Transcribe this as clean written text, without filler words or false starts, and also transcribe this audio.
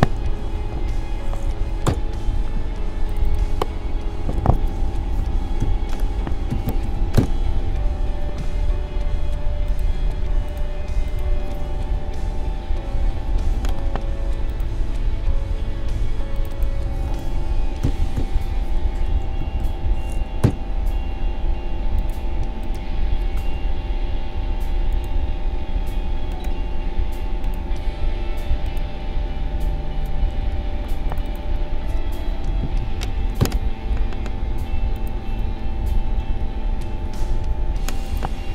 (no speech)